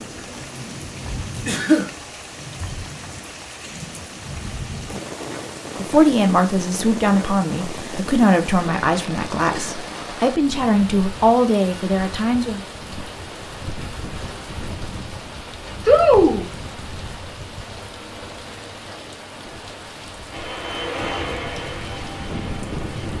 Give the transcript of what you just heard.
Before the Aunt Marthas had swooped down upon me, I could not have torn my eyes from that glass. I've been chattering to her all day, for there are times when... Ooh!